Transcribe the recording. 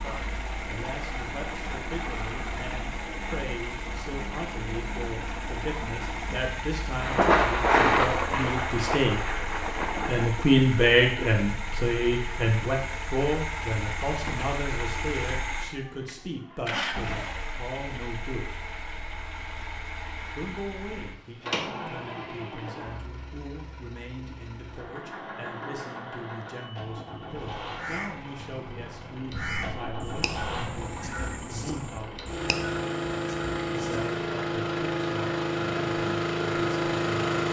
And that's let us particularly and pray so heartily for forgiveness that this time we need to stay. And the queen begged and prayed and wept for when the foster mother was there, she could speak, but it was all no good. Don't go away, he added to Prince Andrew, who remained in the porch and listened to the general's report. Now you shall be as free as I was, and will expect to see how it is. He said,